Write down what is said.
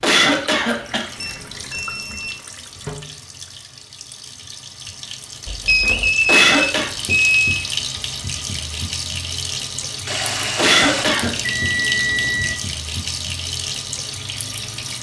(no speech)